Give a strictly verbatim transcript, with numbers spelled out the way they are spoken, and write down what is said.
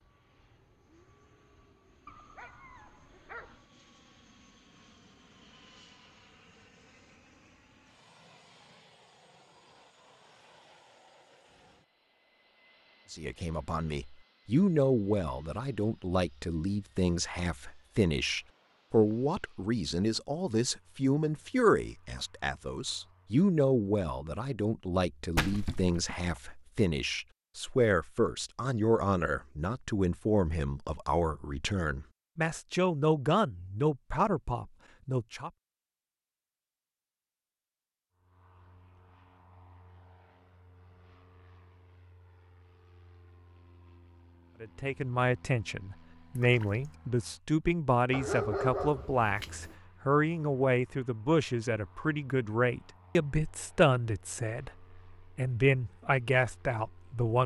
See, it came upon me. You know well that I don't like to leave things half-finished. For what reason is all this fume and fury? Asked Athos. You know well that I don't like to leave things half-finished. Swear first, on your honor, not to inform him of our return. Master Joe, no gun, no powder pop, no chop. Had taken my attention, namely, the stooping bodies of a couple of blacks hurrying away through the bushes at a pretty good rate. A bit stunned, it said, and then I gasped out, the one